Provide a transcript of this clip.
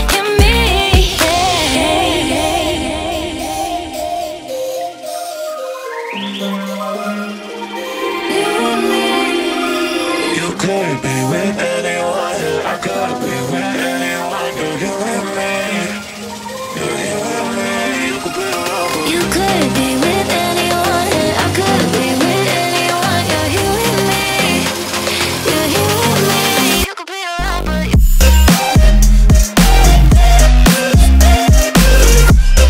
Could be with anyone, I could be with anyone. Do you hear me? Do you hear me? You could be with me. You could be with anyone, I could be with anyone. You're here with me. You're here with me. You could be around, but